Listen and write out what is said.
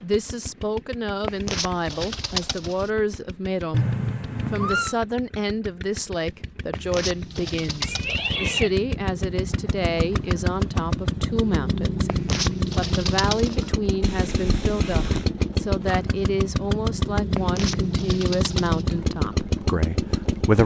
This is spoken of in the Bible as the waters of Merom. From the southern end of this lake the Jordan begins. The city, as it is today, is on top of two mountains, but the valley between has been filled up so that it is almost like one continuous mountain top. Gray, with